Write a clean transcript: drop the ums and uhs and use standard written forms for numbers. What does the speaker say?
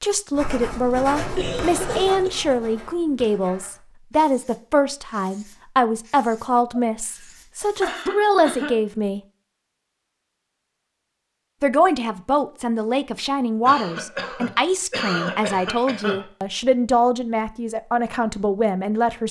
Just look at it, Marilla. Miss Anne Shirley, Green Gables. That is the first time I was ever called Miss. Such a thrill as it gave me. They're going to have boats on the Lake of Shining Waters, and ice cream, as I told you. I should indulge in Matthew's unaccountable whim and let her